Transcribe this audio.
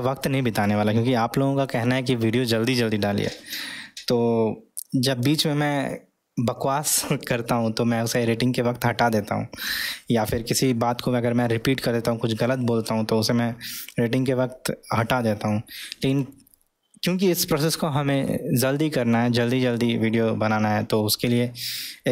वक्त नहीं बिताने वाला, क्योंकि आप लोगों का कहना है कि वीडियो जल्दी जल्दी डालिए। तो जब बीच में मैं बकवास करता हूँ तो मैं उसे एडिटिंग के वक्त हटा देता हूँ, या फिर किसी बात को अगर मैं रिपीट कर देता हूँ, कुछ गलत बोलता हूँ तो उसे मैं एडिटिंग के वक्त हटा देता हूँ। लेकिन क्योंकि इस प्रोसेस को हमें जल्दी करना है, जल्दी जल्दी वीडियो बनाना है, तो उसके लिए